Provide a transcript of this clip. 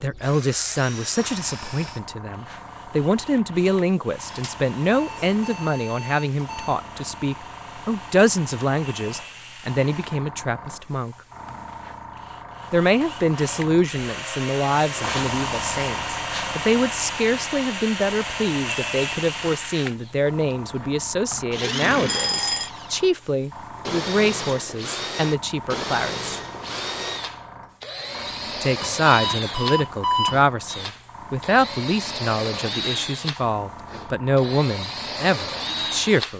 Their eldest son was such a disappointment to them. They wanted him to be a linguist and spent no end of money on having him taught to speak dozens of languages, and then he became a Trappist monk. There may have been disillusionments in the lives of the medieval saints, but they would scarcely have been better pleased if they could have foreseen that their names would be associated nowadays chiefly with racehorses and the cheaper clarets. Take sides in a political controversy without the least knowledge of the issues involved, but no woman ever cheerfully